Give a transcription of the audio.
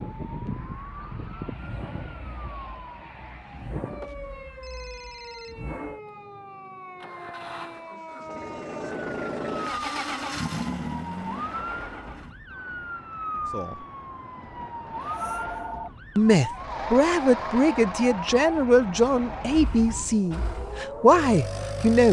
Myth. Brevet Brigadier General John ABC. Why? You know,